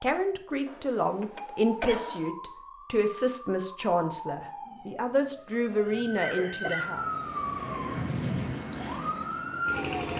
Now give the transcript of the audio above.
Tarrant creaked along in pursuit to assist Miss Chancellor. The others drew Verena into the house.